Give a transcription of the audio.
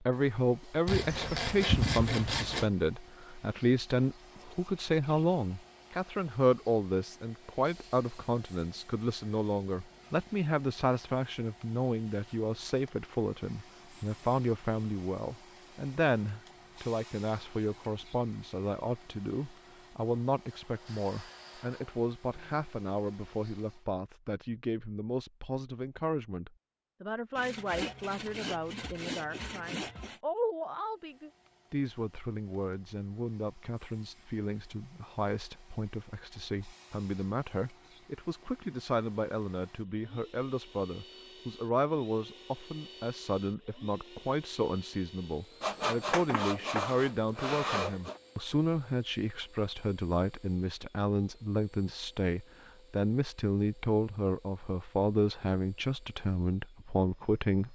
every hope, every expectation from him suspended, at least, and who could say how long? Catherine heard all this, and quite out of countenance, could listen no longer. "Let me have the satisfaction of knowing that you are safe at Fullerton, and have found your family well, and then, till I can ask for your correspondence as I ought to do, I will not expect more." And it was but half an hour before he left Bath that you gave him the most positive encouragement. The butterfly's wife fluttered about in the dark, crying, "Oh, I'll be good." These were thrilling words, and wound up Catherine's feelings to the highest point of ecstasy. Nothing be the matter, it was quickly decided by Elinor to be her eldest brother, whose arrival was often as sudden, if not quite so unseasonable, and accordingly she hurried down to welcome him. No sooner had she expressed her delight in Mr. Allen's lengthened stay than Miss Tilney told her of her father's having just determined upon quitting